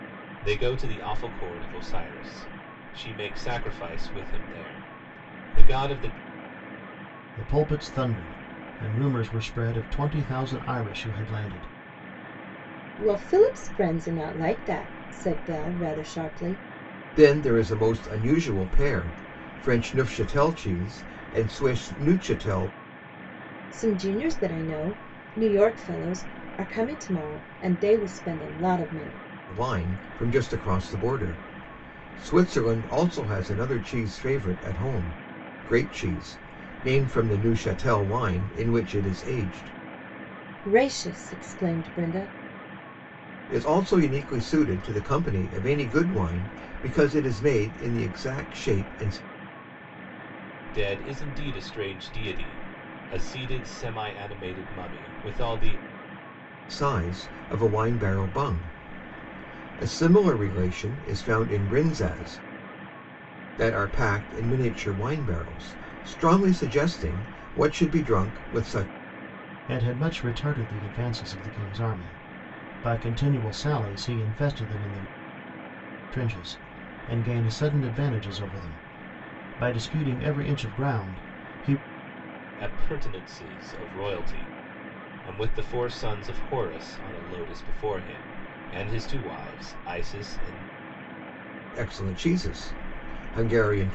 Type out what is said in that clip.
They go to the awful court of Osiris. She makes sacrifice with him there. The god of the pulpits thundered, and rumors were spread of 20,000 Irish who had landed. Well, Philip's friends are not like that, said Belle rather sharply. Then there is a most unusual pair, French Neufchâtel cheese and Swiss Neuchâtel. Some juniors that I know, New York fellows, are coming tomorrow, and they will spend a lot of money. Wine from just across the border. Switzerland also has another cheese favorite at home, grape cheese, named from the Neuchâtel wine in which it is aged. Gracious, exclaimed Brenda. It is also uniquely suited to the company of any good wine because it is made in the exact shape and... Dead is indeed a strange deity, a seated semi-animated mummy with all the size of a wine barrel bung. A similar relation is found in rinzas that are packed in miniature wine barrels, strongly suggesting what should be drunk with such, and had much retarded the advances of the king's army. By continual sallies he infested them in the trenches, and gained sudden advantages over them. By disputing every inch of ground, he appurtenances of royalty, and with the 4 sons of Horus on a lotus before him, and his 2 wives, Isis and excellent cheeses, Hungarian